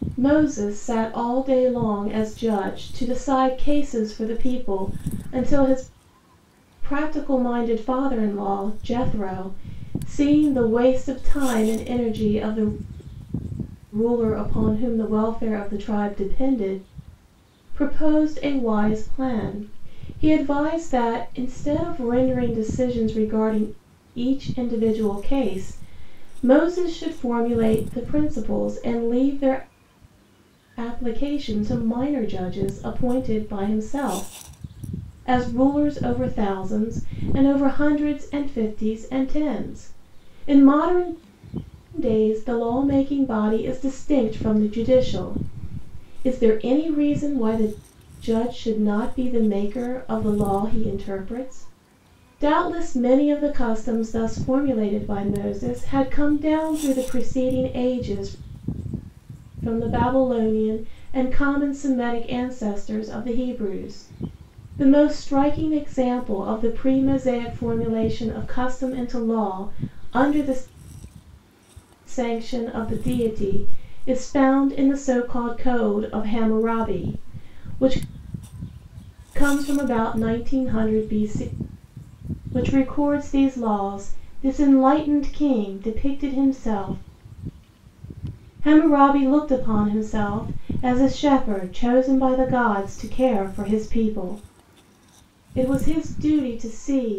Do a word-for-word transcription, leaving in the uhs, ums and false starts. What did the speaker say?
Moses sat all day long as judge to decide cases for the people until his practical-minded father-in-law, Jethro, seeing the waste of time and energy of the ruler upon whom the welfare of the tribe depended, proposed a wise plan. He advised that, instead of rendering decisions regarding each individual case, Moses should formulate the principles and leave their application to minor judges appointed by himself, as rulers over thousands and over hundreds and fifties and tens. In modern days, the lawmaking body is distinct from the judicial. Is there any reason why the judge should not be the maker of the law he interprets? Doubtless many of the customs thus formulated by Moses had come down through the preceding ages from the Babylonian and common Semitic ancestors of the Hebrews. The most striking example of the pre-Mosaic formulation of custom into law under the sanction of the deity is found in the so-called Code of Hammurabi, which comes from about nineteen hundred B C, which records these laws. This enlightened king depicted himself. Hammurabi looked upon himself as a shepherd chosen by the gods to care for his people. It was his duty to see